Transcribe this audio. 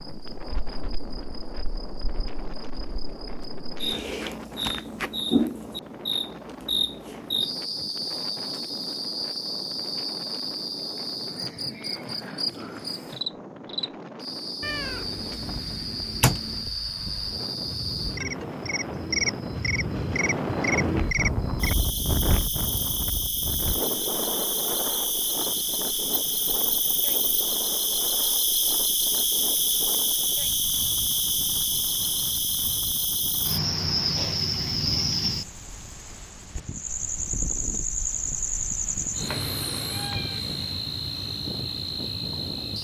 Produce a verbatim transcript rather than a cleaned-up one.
(no speech)